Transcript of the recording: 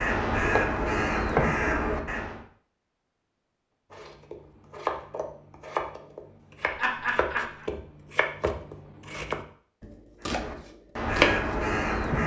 (no speech)